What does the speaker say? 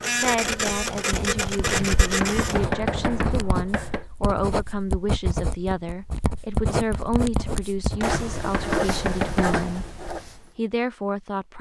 said that as an interview can either remove the objections of the one or overcome the wishes of the other, it would serve only to produce useless altercation between them. He therefore thought